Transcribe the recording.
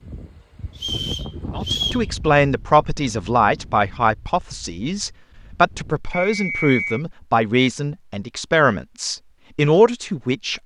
Not to explain the properties of light by hypotheses, but to propose and prove them by reason and experiments, in order to which